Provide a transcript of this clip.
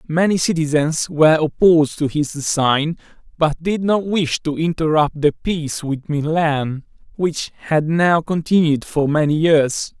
Many citizens were opposed to his design, but did not wish to interrupt the peace with Milan, which had now continued for many years.